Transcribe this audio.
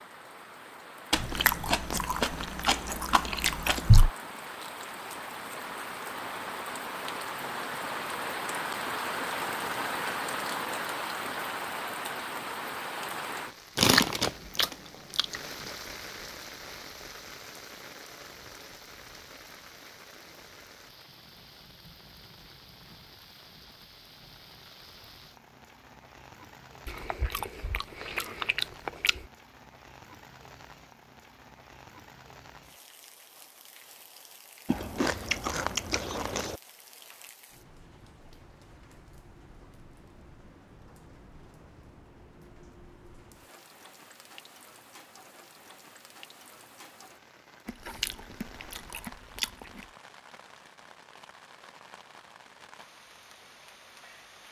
(no speech)